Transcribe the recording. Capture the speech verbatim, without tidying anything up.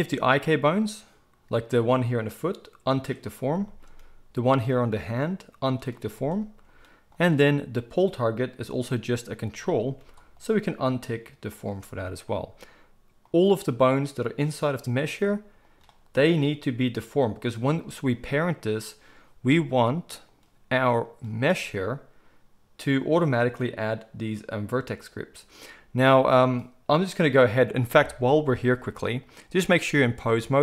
the I K bones, like the one here on the foot, untick the form. The one here on the hand, untick the form. And then the poll target is also just a control, so we can untick the form for that as well. All of the bones that are inside of the mesh here, they need to be deformed, because once we parent this, we want our mesh here to automatically add these um, vertex grips. Now, um, I'm just going to go ahead. In fact, while we're here quickly, just make sure you're in pose mode.